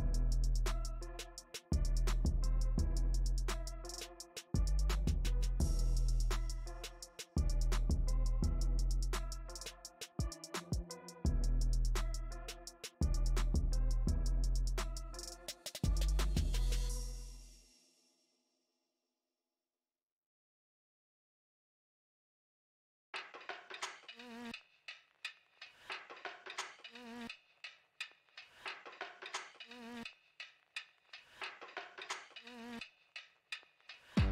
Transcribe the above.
(no speech)